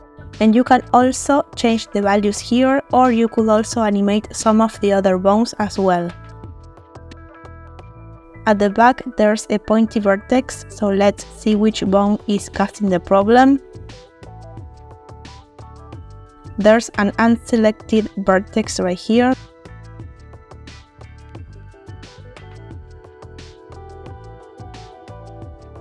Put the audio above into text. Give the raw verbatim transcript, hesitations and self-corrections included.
And you can also change the values here, or you could also animate some of the other bones as well. At the back there's a pointy vertex, so let's see which bone is causing the problem. There's an unselected vertex right here.